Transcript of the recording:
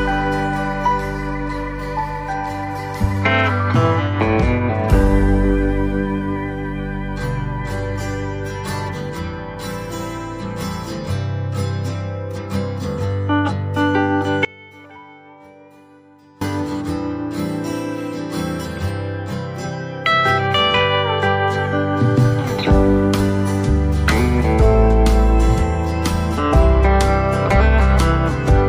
(no speech)